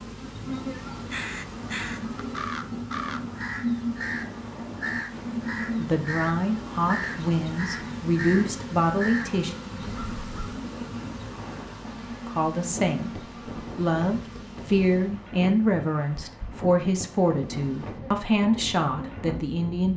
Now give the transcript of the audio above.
The dry, hot winds reduced bodily tissue, called a saint, loved, feared, and reverenced for his fortitude. Offhand shot that the Indian